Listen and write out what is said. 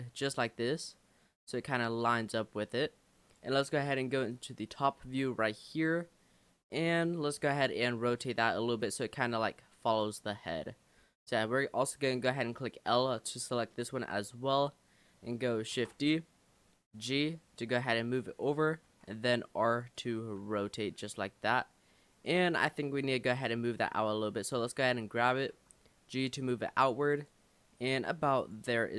just like this, so it kind of lines up with it. And let's go ahead and go into the top view right here, and let's go ahead and rotate that a little bit so it kind of like follows the head. So yeah, we're also going to go ahead and click L to select this one as well, and go Shift D, G to go ahead and move it over, and then R to rotate just like that. And I think we need to go ahead and move that out a little bit, so let's go ahead and grab it, G to move it outward, and about there is